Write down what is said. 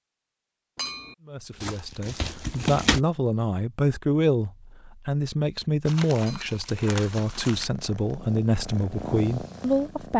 Mercifully yesterday, that Lovell and I both grew ill, and this makes me the more anxious to hear of our too sensible and inestimable Queen.